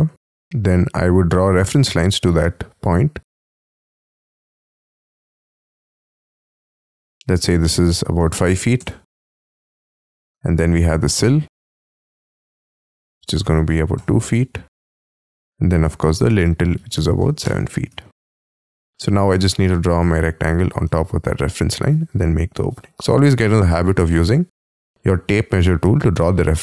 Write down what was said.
then I would draw reference lines to that point. Let's say this is about 5 feet. And then we have the sill, which is going to be about 2 feet. And then of course the lintel, which is about 7 feet. So now I just need to draw my rectangle on top of that reference line and then make the opening. So always get in the habit of using your tape measure tool to draw the reference.